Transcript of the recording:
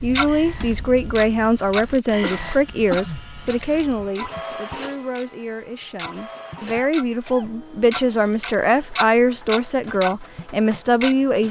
Usually, these great greyhounds are represented with prick ears, but occasionally, the true rose ear is shown. Very beautiful bitches are Mr. F. Ayers Dorset Girl and Miss W. A.